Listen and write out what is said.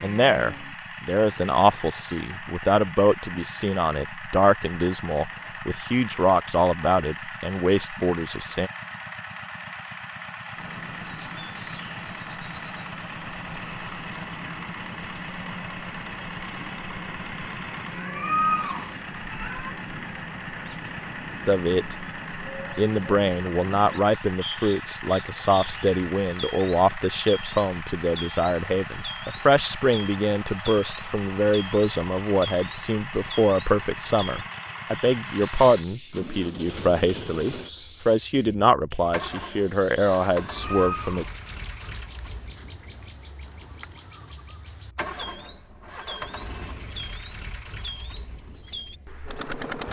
And there is an awful sea, without a boat to be seen on it, dark and dismal, with huge rocks all about it, and waste borders of sand. Of it in the brain will not ripen the fruits like a soft steady wind, or waft the ships home to their desired haven. A fresh spring began to burst from the very bosom of what had seemed before a perfect summer. "I beg your pardon," repeated Euphra hastily, for as Hugh did not reply, she feared her arrow had swerved from it.